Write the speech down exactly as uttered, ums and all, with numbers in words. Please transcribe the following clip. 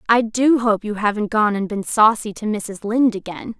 I do hope you haven't gone and been saucy to Missus Lind again.